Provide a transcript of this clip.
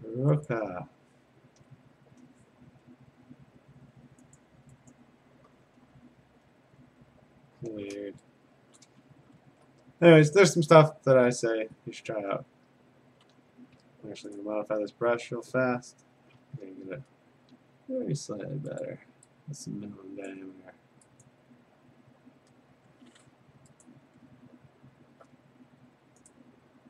Roca. Weird. Anyways, there's some stuff that I say you should try out. I'm actually going to modify this brush real fast. I'm going to get it very slightly better. That's the minimum diameter.